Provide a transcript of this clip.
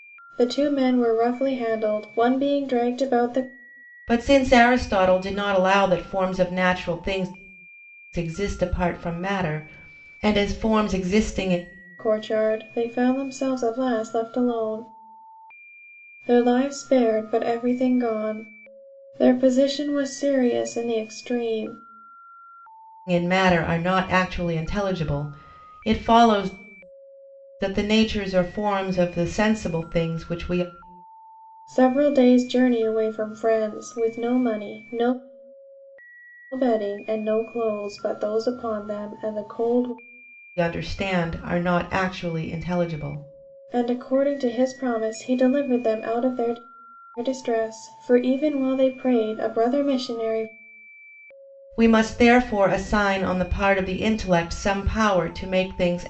The two men were roughly handled, one being dragged about the... But since Aristotle did not allow that forms of natural things exist apart from matter, and as forms existing in the courtyard, they found themselves at last left alone. Their lives spared, but everything gone. Their position was serious in the extreme. In matter are not actually intelligible. It follows that the natures or forms of the sensible things which we... Several days' journey away from friends, with no money, no bedding, and no clothes but those upon them, and the cold we understand are not actually intelligible. And according to his promise he delivered them out of their distress, for even while they prayed, a brother missionary... We must therefore assign on the part of the intellect some power to make things